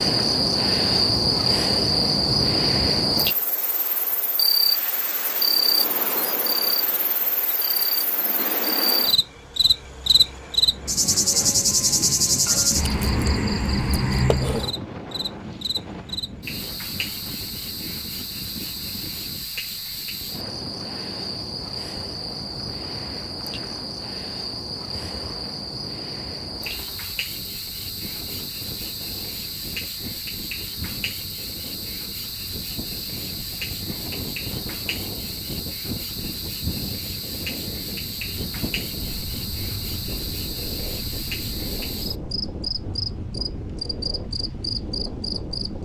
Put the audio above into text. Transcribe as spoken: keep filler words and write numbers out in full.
(no speech)